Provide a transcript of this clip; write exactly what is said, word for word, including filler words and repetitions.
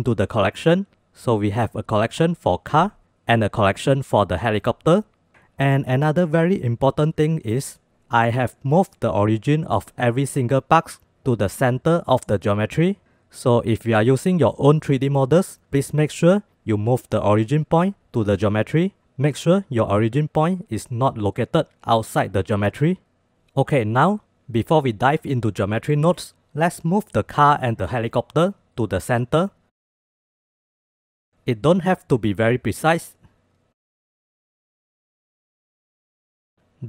to the collection. So we have a collection for car and a collection for the helicopter. And another very important thing is I have moved the origin of every single part to the center of the geometry. So if you are using your own three D models, please make sure you move the origin point to the geometry. Make sure your origin point is not located outside the geometry. Okay, now before we dive into geometry nodes, let's move the car and the helicopter to the center. It don't have to be very precise.